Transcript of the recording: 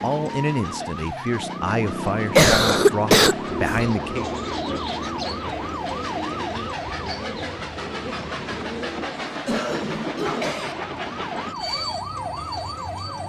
All in an instant, a fierce eye of fire shot across behind the cage.